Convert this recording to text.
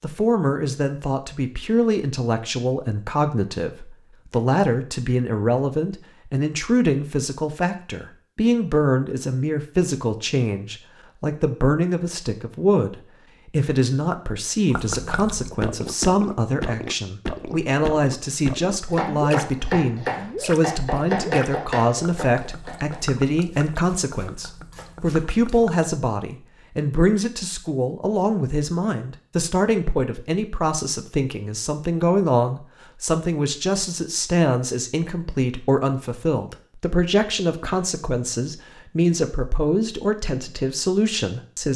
The former is then thought to be purely intellectual and cognitive, the latter to be an irrelevant and intruding physical factor. Being burned is a mere physical change, like the burning of a stick of wood, if it is not perceived as a consequence of some other action. We analyze to see just what lies between, so as to bind together cause and effect, activity and consequence. For the pupil has a body, and brings it to school along with his mind. The starting point of any process of thinking is something going on, something which just as it stands is incomplete or unfulfilled. The projection of consequences means a proposed or tentative solution.